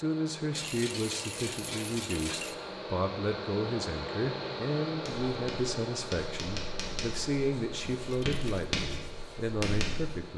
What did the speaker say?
As soon as her speed was sufficiently reduced, Bob let go his anchor, and we had the satisfaction of seeing that she floated lightly and on a perfectly